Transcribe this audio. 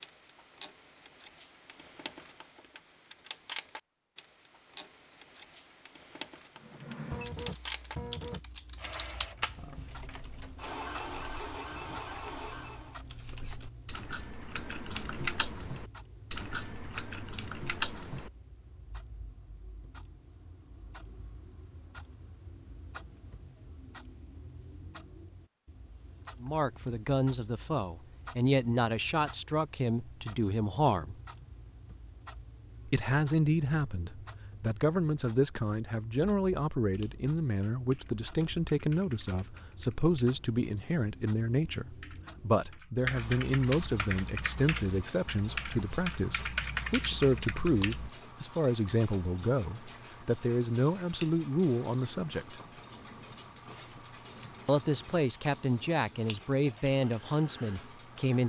Mark for the guns of the foe, and yet not a shot struck him to do him harm. It has indeed happened that governments of this kind have generally operated in the manner which the distinction taken notice of supposes to be inherent in their nature, but there have been in most of them extensive exceptions to the practice, which serve to prove, as far as example will go, that there is no absolute rule on the subject. At this place Captain Jack and his brave band of huntsmen came in